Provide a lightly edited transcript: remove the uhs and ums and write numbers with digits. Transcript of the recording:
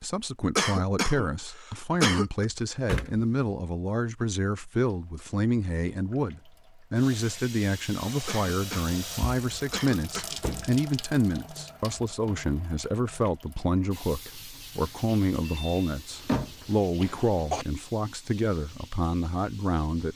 Subsequent trial at Paris, a fireman placed his head in the middle of a large brazier filled with flaming hay and wood, and resisted the action of the fire during 5 or 6 minutes, and even 10 minutes. Restless ocean has ever felt the plunge of hook, or calming of the haul nets. Lo, we crawl in flocks together upon the hot ground that